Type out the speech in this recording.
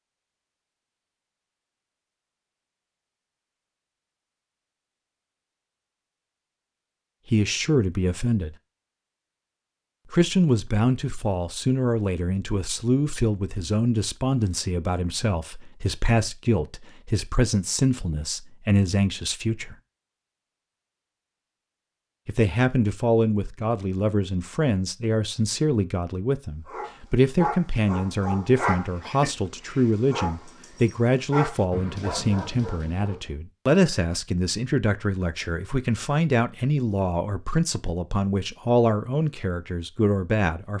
He is sure to be offended. Christian was bound to fall sooner or later into a slough filled with his own despondency about himself, his past guilt, his present sinfulness, and his anxious future. If they happen to fall in with godly lovers and friends, they are sincerely godly with them. But if their companions are indifferent or hostile to true religion, they gradually fall into the same temper and attitude. Let us ask in this introductory lecture if we can find out any law or principle upon which all our own characters, good or bad, are